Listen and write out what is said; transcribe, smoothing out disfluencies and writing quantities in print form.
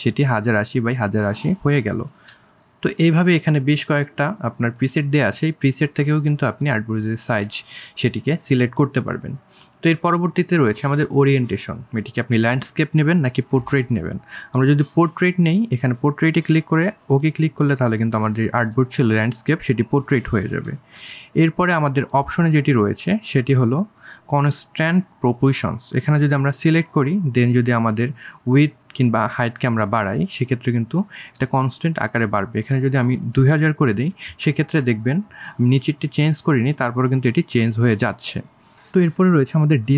সেটি 1080x1080 হয়ে গেল। তো এইভাবে এখানে বেশ কয়েকটা আপনার প্রিসেট দেওয়া আছে, এই প্রিসেট থেকেও কিন্তু আপনি আর্টবোর্ডের সাইজ সেটিকে সিলেক্ট করতে পারবেন। তো এর পরবর্তীতে রয়েছে আমাদের ওরিয়েন্টেশন, এটিকে আপনি ল্যান্ডস্কেপ নেবেন নাকি পোর্ট্রেট নেবেন। আমরা যদি পোর্ট্রেট নেই, এখানে পোর্ট্রেটে ক্লিক করে ওকে ক্লিক করলে তাহলে কিন্তু আমার যে আর্টবোর্ড ছিল ল্যান্ডস্কেপ সেটি পোর্ট্রেট হয়ে যাবে। এরপরে আমাদের অপশনে যেটি রয়েছে সেটি হলো কনস্ট্যান্ট প্রপোর্শনস। এখানে যদি আমরা সিলেক্ট করি দেন যদি আমাদের উইথ কিংবা হাইটকে আমরা বাড়াই সেক্ষেত্রে কিন্তু এটা কনস্ট্যান্ট আকারে বাড়বে। এখানে যদি আমি 2000 করে দিই সেক্ষেত্রে দেখবেন নিচেরটি চেঞ্জ করিনি, তারপরে কিন্তু এটি চেঞ্জ হয়ে যাচ্ছে। তো এরপরে রয়েছে আমাদের